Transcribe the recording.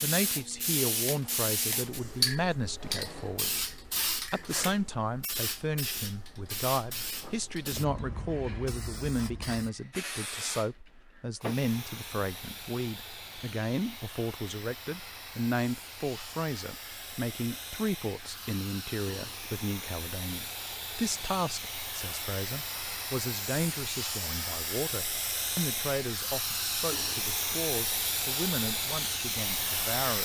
The natives here warned Fraser that it would be madness to go forward. At the same time, they furnished him with a guide. History does not record whether the women became as addicted to soap as the men to the fragrant weed. Again, a fort was erected and named Fort Fraser, making 3 forts in the interior of New Caledonia. This task, says Fraser, was as dangerous as going by water. When the traders offered soap to the squaws, the women at once began to devour